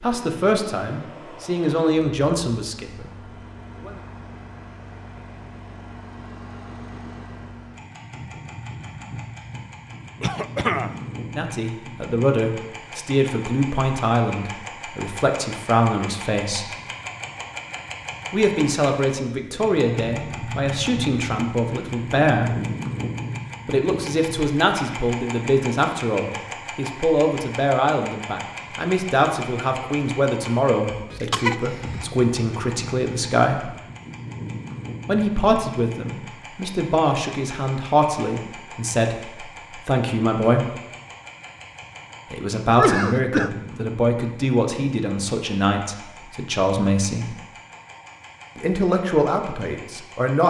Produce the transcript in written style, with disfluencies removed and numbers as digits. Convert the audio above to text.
Past the first time, seeing as only young Johnson was skipping. Natty, at the rudder, steered for Blue Point Island, a reflective frown on his face. We have been celebrating Victoria Day by a shooting tramp over Little Bear, but it looks as if 'twas Natty's pull did the business after all. He's pulled over to Bear Island and back. I misdoubt if we'll have Queen's weather tomorrow, said Cooper, squinting critically at the sky. When he parted with them, Mr. Barr shook his hand heartily and said, "Thank you, my boy." It was about a miracle that a boy could do what he did on such a night, said Charles Macy. Intellectual appetites are not